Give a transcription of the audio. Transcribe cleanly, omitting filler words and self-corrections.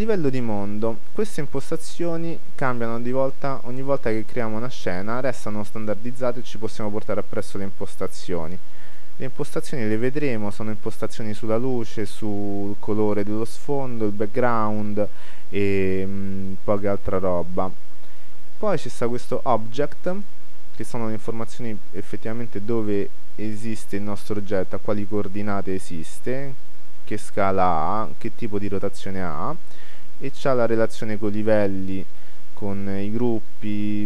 Livello di mondo. Queste impostazioni cambiano ogni volta che creiamo una scena, restano standardizzate e ci possiamo portare appresso le impostazioni. Le impostazioni le vedremo, sono impostazioni sulla luce, sul colore dello sfondo, il background e poca altra roba. Poi ci sta questo object, che sono le informazioni effettivamente dove esiste il nostro oggetto, a quali coordinate esiste, che scala ha, che tipo di rotazione ha, e c'ha la relazione con i livelli, con i gruppi,